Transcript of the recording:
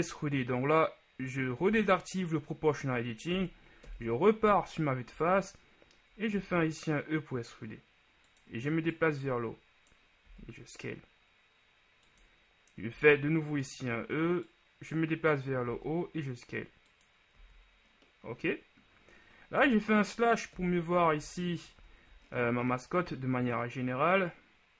3D. Donc là, je redésactive le Proportional Editing. Je repars sur ma vue de face. Et je fais ici un E pour S3D. Et je me déplace vers l'eau. Et je scale. Je fais de nouveau ici un E. Je me déplace vers le haut et je scale. Ok. Là, j'ai fait un slash pour mieux voir ici ma mascotte de manière générale.